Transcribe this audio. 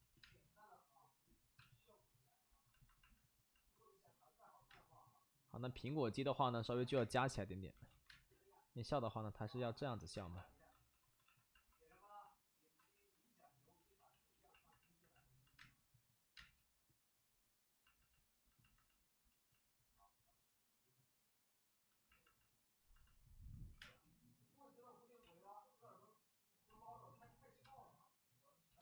简单了啊，效果来啊。如果你想还再好看的话，好，那苹果肌的话呢，稍微就要加起来点点。你笑的话呢，它是要这样子笑嘛。